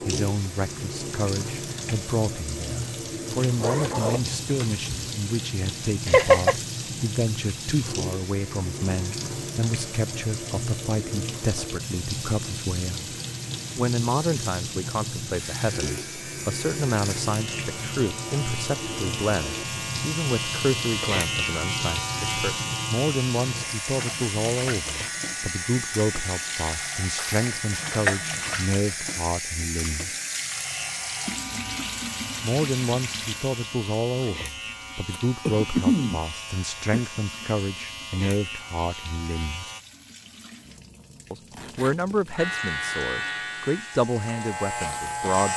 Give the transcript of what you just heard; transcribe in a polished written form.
His own reckless courage had brought him there, for in one of the many skirmishes in which he had taken part, he ventured too far away from his men and was captured after fighting desperately to cut his way out. When in modern times we contemplate the heavens, a certain amount of scientific truth imperceptibly blends, even with the cursory glance of an unscientific person. More than once he thought it was all over, but the good rope held fast and strengthened courage, nerve, heart and limbs. More than once he thought it was all over, but the good rope held fast and strengthened courage, nerve, heart and limbs. Were a number of headsmen's swords, great double-handed weapons with broad